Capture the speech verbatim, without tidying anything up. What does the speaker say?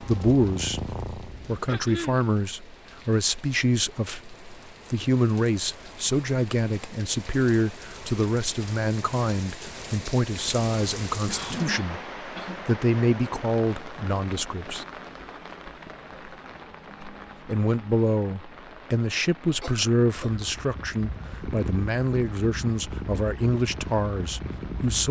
The Boers, or country farmers, are a species of the human race so gigantic and superior to the rest of mankind in point of size and constitution that they may be called nondescripts. And went below, and the ship was preserved from destruction by the manly exertions of our English tars, who